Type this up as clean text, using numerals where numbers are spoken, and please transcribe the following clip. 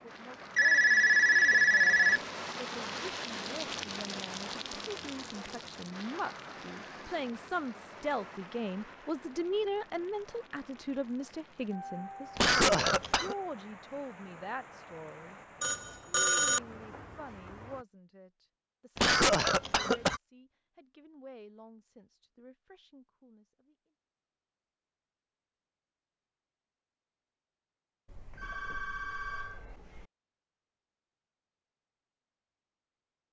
Playing some stealthy game was the demeanor and mental attitude of Mr. Higginson. Georgie told me that story. Extremely funny, wasn't it? The silence of the Red Sea had given way long since to the refreshing coolness of the